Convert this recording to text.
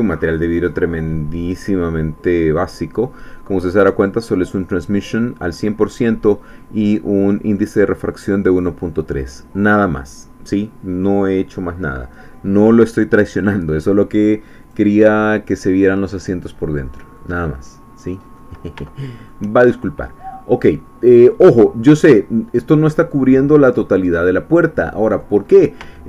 Un material de vidrio tremendísimamente básico. Como se dará cuenta, solo es un transmission al 100% y un índice de refracción de 1.3. Nada más, ¿sí? No he hecho más nada. No lo estoy traicionando. Eso es lo que quería que se vieran los asientos por dentro. Nada más, ¿sí? Va a disculpar. Ok, ojo, yo sé, esto no está cubriendo la totalidad de la puerta. Ahora, ¿por qué?